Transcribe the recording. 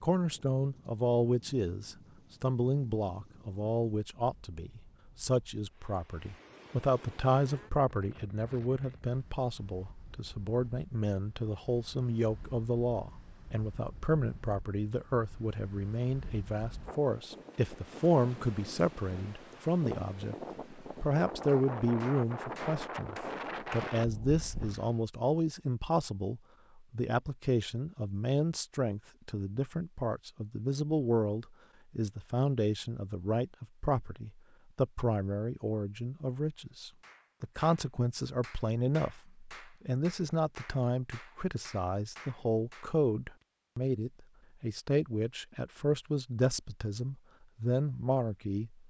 cornerstone of all which is, stumbling block of all which ought to be. Such is property. Without the ties of property it never would have been possible to subordinate men to the wholesome yoke of the law, and without permanent property the earth would have remained a vast forest. If the form could be separated from the object, perhaps there would be room for question; but as this is almost always impossible, the application of man's strength to the different parts of the visible world is the foundation of the right of property, the primary origin of riches. The consequences are plain enough, and this is not the time to criticize the whole code. Made it a state which at first was despotism, then monarchy,